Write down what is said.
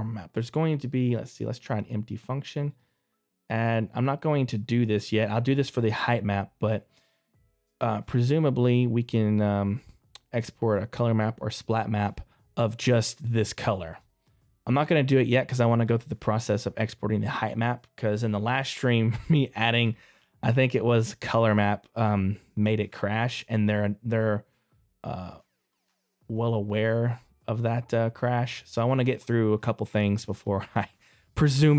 map. There's going to be, let's try an empty function. And I'm not going to do this yet. I'll do this for the height map, but presumably we can export a color map or splat map of just this color. I'm not going to do it yet because I want to go through the process of exporting the height map, because in the last stream, me adding, I think it was color map, made it crash, and they're well aware of that crash. So I want to get through a couple things before I presume